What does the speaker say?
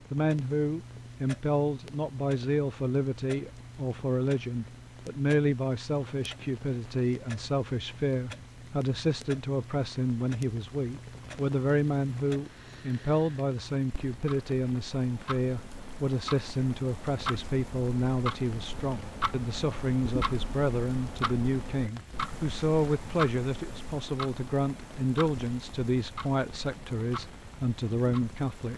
The man who, impelled not by zeal for liberty or for religion, but merely by selfish cupidity and selfish fear, had assisted to oppress him when he was weak, were the very men who, impelled by the same cupidity and the same fear, would assist him to oppress his people now that he was strong, did the sufferings of his brethren to the new king, who saw with pleasure that it was possible to grant indulgence to these quiet sectaries and to the Roman Catholics.